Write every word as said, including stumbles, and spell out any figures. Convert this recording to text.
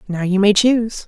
Now you may choose.